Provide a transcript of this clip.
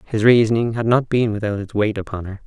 His reasoning had not been without its weight upon her.